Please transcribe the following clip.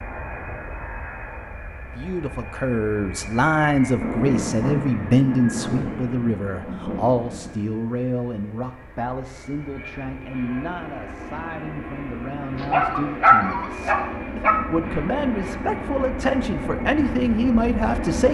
Beautiful curves, lines of grace at every bend and sweep of the river, all steel rail and rock ballast, single track, and not a siding from the roundhouse to the terminus. Would command respectful attention for anything he might have to say